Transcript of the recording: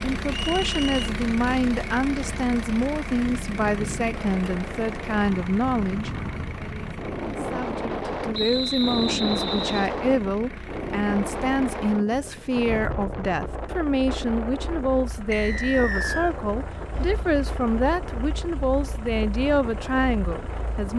In proportion as the mind understands more things by the second and third kind of knowledge, it is subject to those emotions which are evil and stands in less fear of death. Information which involves the idea of a circle differs from that which involves the idea of a triangle, has